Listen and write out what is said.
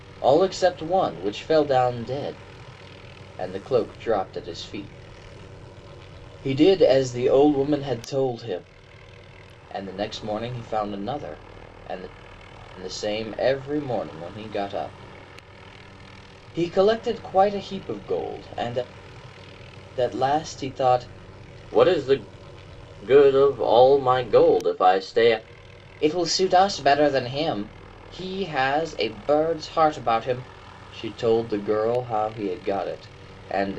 all except one, which fell down dead, and the cloak dropped at his feet. He did as the old woman had told him, and the next morning he found another, and the same every morning when he got up. He collected quite a heap of gold, and at last he thought, "What is the good of all my gold if I stay? It will suit us better than him. He has a bird's heart about him." She told the girl how he had got it, and